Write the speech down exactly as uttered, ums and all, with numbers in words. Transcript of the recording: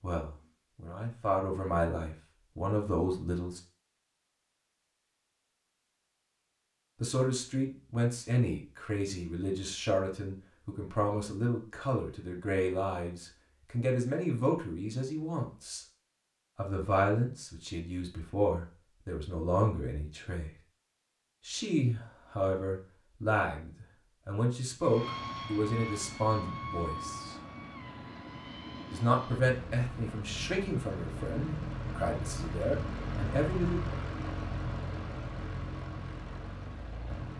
Well, when I thought over my life, one of those little the sort of street whence any crazy religious charlatan who can promise a little colour to their grey lives can get as many votaries as he wants. Of the violence which she had used before, there was no longer any trace. She, however, lagged, and when she spoke, it was in a despondent voice. "It does not prevent Ethne from shrinking from her friend," cried Missus Adair, and every little